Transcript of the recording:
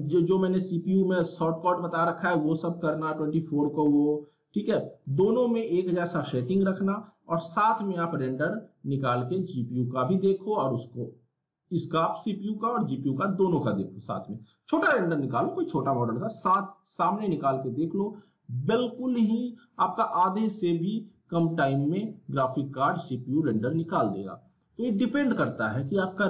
जो मैंने CPU में शॉर्टकट बता रखा है वो सब करना 24 को वो, ठीक है। दोनों में एक जैसा सेटिंग रखना और साथ में आप रेंडर निकाल के GPU का भी देखो और उसको इसका आप CPU का और GPU का दोनों का देखो साथ में। छोटा रेंडर निकालो, कोई छोटा मॉडल का सामने निकाल के देख लो, बिल्कुल ही आपका आधे से भी कम टाइम में ग्राफिक कार्ड CPU रेंडर निकाल देगा। तो ये डिपेंड करता है कि आपका